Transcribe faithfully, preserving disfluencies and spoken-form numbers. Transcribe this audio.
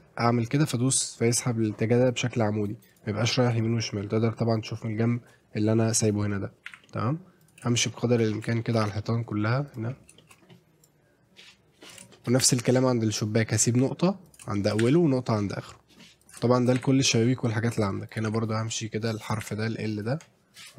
اعمل كده فادوس فيسحب الاتجاه ده بشكل عمودي، ميبقاش رايح يمين وشمال. تقدر طبعا تشوف من الجنب اللي انا سايبه هنا ده. تمام، همشي بقدر الامكان كده على الحيطان كلها هنا، ونفس الكلام عند الشباك هسيب نقطة عند اوله ونقطة عند اخره. طبعا ده لكل الشبابيك والحاجات اللي عندك. هنا برضه همشي كده الحرف ده ال ده